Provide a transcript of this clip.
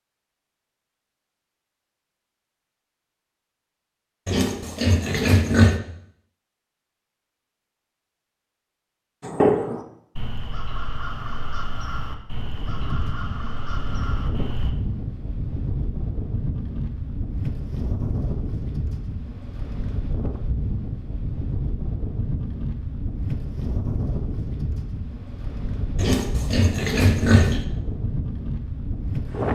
(no speech)